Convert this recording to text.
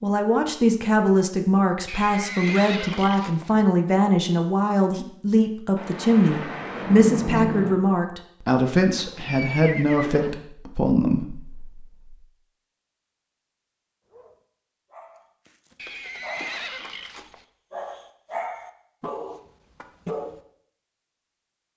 While I watched these cabalistic marks pass from red to black and finally vanish in a wild leap up the chimney, Mrs. Packard remarked, "Our defense had had no effect upon them."